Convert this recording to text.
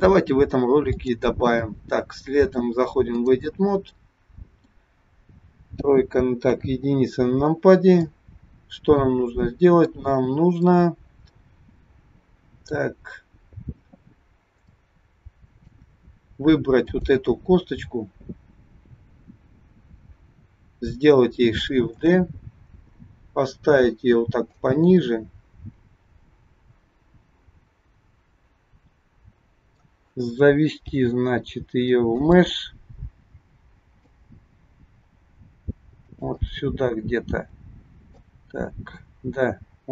Давайте в этом ролике добавим. Так, следом заходим в Edit Mode. Тройка, так, единица на нампаде. Что нам нужно сделать? Нам нужно... Так... Выбрать вот эту косточку. Сделать ей Shift-D. Поставить ее вот так пониже. Завести, значит, ее в Mesh. Вот сюда где-то. Так, да.